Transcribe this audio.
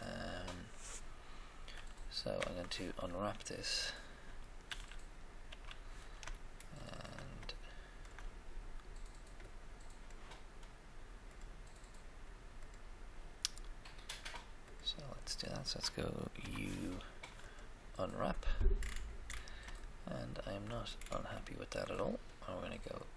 So I'm going to unwrap this and so let's do that. So let's go unwrap, and I am not unhappy with that at all. I'm going to go